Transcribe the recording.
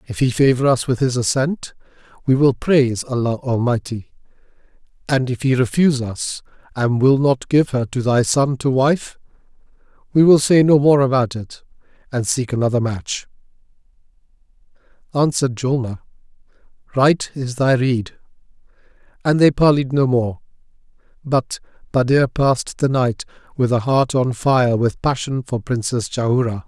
If he favour us with his assent, we will praise Allah Almighty. And if he refuse us, and will not give her to thy son to wife, we will say no more about it, and seek another match. Answered Julnar, Right is thy rede. And they parleyed no more. But Badr passed the night with a heart on fire with passion for Princess Jahura.